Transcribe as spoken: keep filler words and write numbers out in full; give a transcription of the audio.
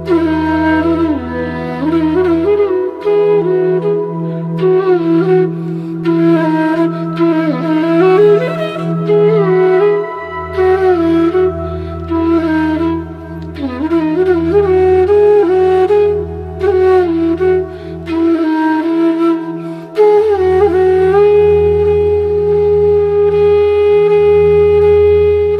(no speech)